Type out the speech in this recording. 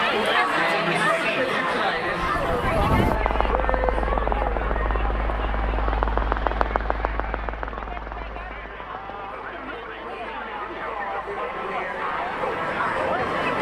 (no speech)